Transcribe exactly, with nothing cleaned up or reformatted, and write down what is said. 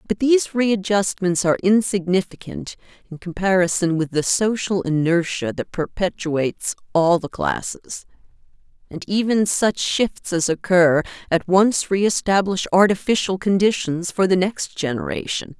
But these readjustments are insignificant in comparison with the social inertia that perpetuates all the classes. And even such shifts as occur at once reestablish artificial conditions for the next generation.